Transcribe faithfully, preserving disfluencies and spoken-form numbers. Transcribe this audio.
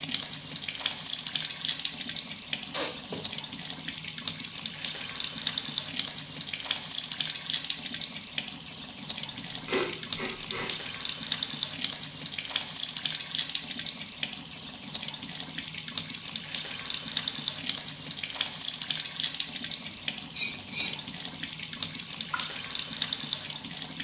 (no speech)